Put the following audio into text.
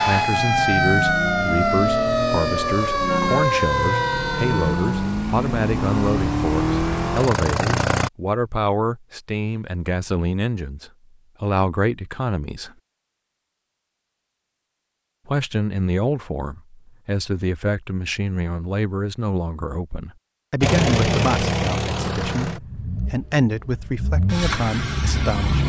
planters and seeders, reapers, harvesters, corn shellers, hay loaders, automatic unloading forks, elevators, water power, steam, and gasoline engines. Allow great economies. Question in the old form as to the effect of machinery on labor is no longer open. I began with the bicycle exhibition and ended with reflecting upon astonishment.